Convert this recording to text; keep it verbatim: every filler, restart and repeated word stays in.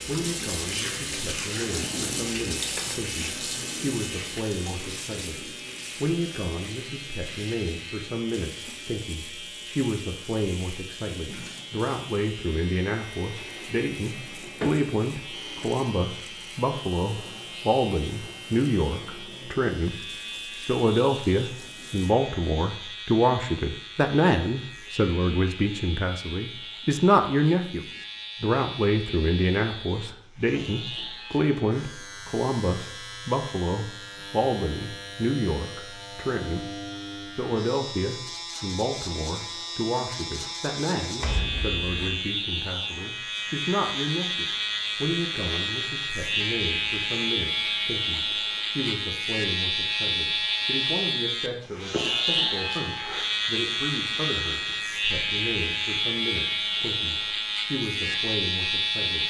Only counts that remains to some minutes, thinking. He was the flame of excitement. When he had gone, Missus Peck remained for some minutes, thinking. She was aflame with excitement. The route lay through Indianapolis, Dayton, Cleveland, Columbus, Buffalo, Albany, New York, Trenton, Philadelphia, and Baltimore to Washington. That man, said Lord Wisbeach impassively, is not your nephew. The route lay through Indianapolis, Dayton, Cleveland, Columbus, Buffalo, Albany, New York, Trenton, Philadelphia, and Baltimore to Washington. That man, said Lord Wisbeach impassively, is not your nephew. When he had gone, Missus Peck remained for some minutes, thinking. She was aflame with excitement. It is one of the effects of a successful hunt that it breeds other hunters. Peck remained for some minutes, thinking. She was aflame with excitement.